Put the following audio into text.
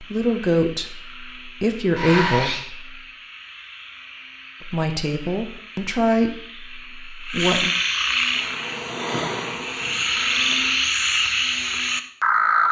Little goat, if you're able, my table, and try one.